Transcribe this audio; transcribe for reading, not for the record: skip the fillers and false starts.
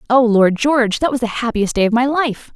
Oh, Lord George, that was the happiest day of my life.